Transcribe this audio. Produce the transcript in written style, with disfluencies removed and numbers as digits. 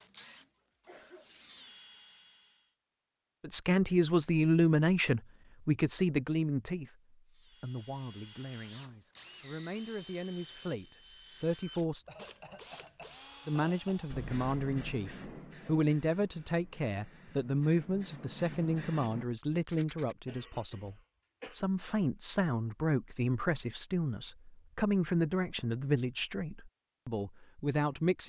But scanty as was the illumination, we could see the gleaming teeth and the wildly glaring eyes. The remainder of the enemy's fleet, 34... The management of the Commander-in-Chief, who will endeavour to take care that the movements of the second-in-command are as little interrupted as possible. Some faint sound broke the impressive stillness, coming from the direction of the village street. Without mixing